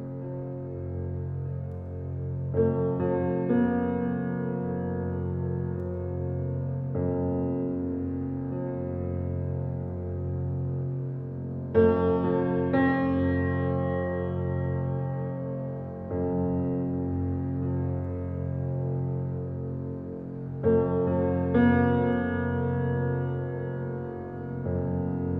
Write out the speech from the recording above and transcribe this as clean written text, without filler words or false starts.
(no speech)